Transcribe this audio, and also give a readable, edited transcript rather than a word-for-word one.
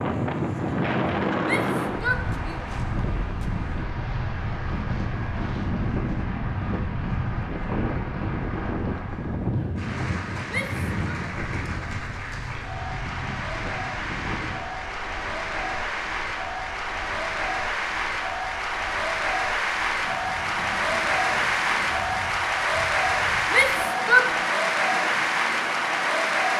(no speech)